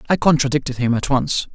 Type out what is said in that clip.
I contradicted him at once.